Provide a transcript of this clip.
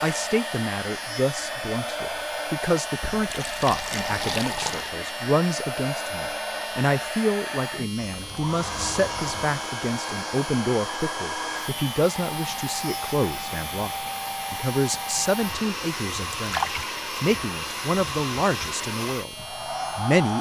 I state the matter thus bluntly, because the current of thought in academic circles runs against me, and I feel like a man who must set his back against an open door quickly if he does not wish to see it closed and locked. It covers 17 acres of ground, making it one of the largest in the world. Many